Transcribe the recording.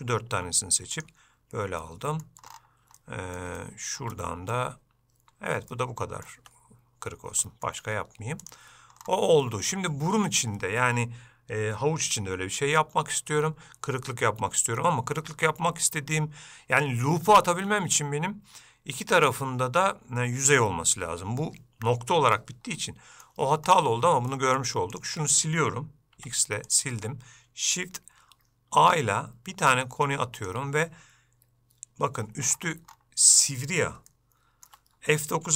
Şu 4 tanesini seçip böyle aldım. Şuradan da evet, bu da bu kadar kırık olsun. Başka yapmayayım. O oldu. Şimdi burun içinde, yani havuç içinde öyle bir şey yapmak istiyorum. Kırıklık yapmak istiyorum ama kırıklık yapmak istediğim, yani loop'u atabilmem için benim iki tarafında da yüzey olması lazım. Bu nokta olarak bittiği için o hatalı oldu ama bunu görmüş olduk. Şunu siliyorum. X ile sildim. Shift A ile bir tane koni atıyorum ve bakın üstü sivri ya. F9